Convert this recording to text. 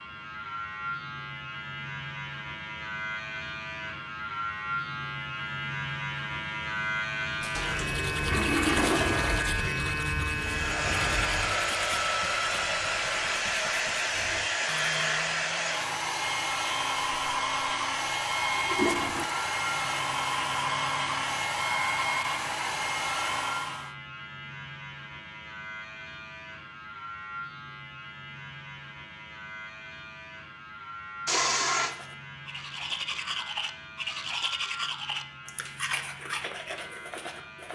(no speech)